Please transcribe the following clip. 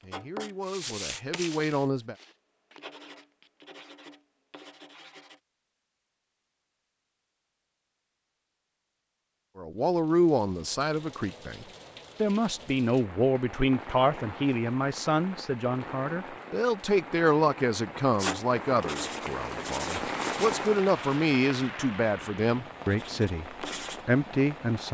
And here he was with a heavy weight on his back. For a wallaroo on the side of a creek bank. "There must be no war between Tarth and Helium, my son," said John Carter. "They'll take their luck as it comes, like others," growled Father. "What's good enough for me isn't too bad for them." Great city, empty and silent.